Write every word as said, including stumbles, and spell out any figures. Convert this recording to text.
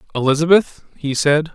"Elizabeth," he said,